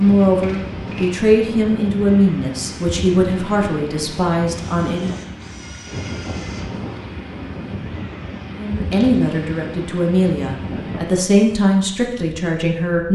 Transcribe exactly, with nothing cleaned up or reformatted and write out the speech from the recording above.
moreover, betrayed him into a meanness which he would have heartily despised on any any letter directed to Amelia, at the same time strictly charging her